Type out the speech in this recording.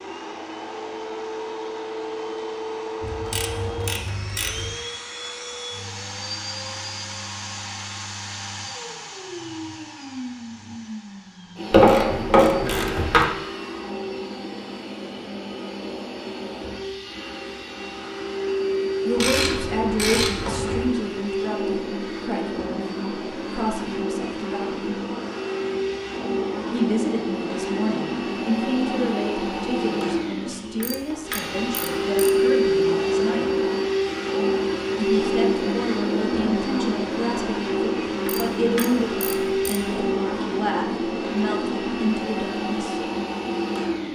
Your worship's adjuration is strangely interrupted, cried Orlando, crossing himself devoutly. He visited me this morning, and came to relate particulars of a mysterious adventure that occurred to me last night. He stepped forward with the intention of grasping me, but it eluded him, and with a mock laugh, melted into the darkness.